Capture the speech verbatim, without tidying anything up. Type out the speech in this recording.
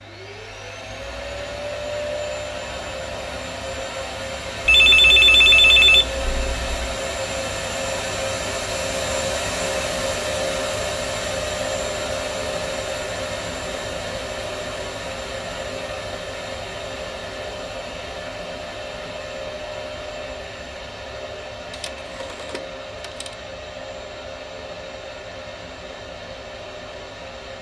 (no speech)